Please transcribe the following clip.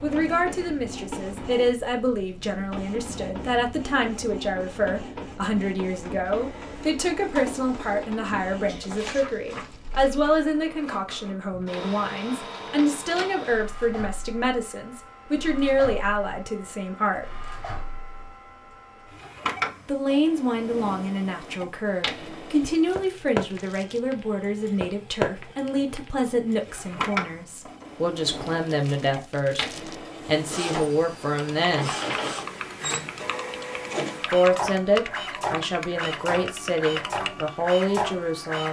With regard to the mistresses, it is, I believe, generally understood that at the time to which I refer, 100 years ago, they took a personal part in the higher branches of cookery, as well as in the concoction of homemade wines and distilling of herbs for domestic medicines, which are nearly allied to the same art. The lanes wind along in a natural curve, continually fringed with irregular borders of native turf, and lead to pleasant nooks and corners. We'll just climb them to death first, and see who'll work for them then. 4th Syndic, I shall be in the great city, the holy Jerusalem.